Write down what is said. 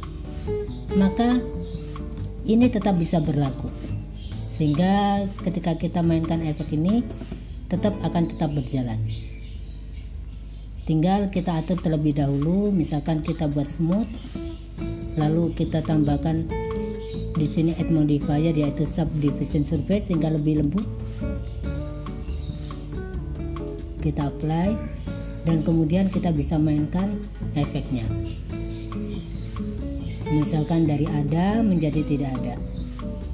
maka ini tetap bisa berlaku, sehingga ketika kita mainkan efek ini akan tetap berjalan. Tinggal kita atur terlebih dahulu, misalkan kita buat smooth, lalu kita tambahkan di sini add modifier yaitu subdivision surface sehingga lebih lembut. Kita apply dan kemudian kita bisa mainkan efeknya. Misalkan dari ada menjadi tidak ada.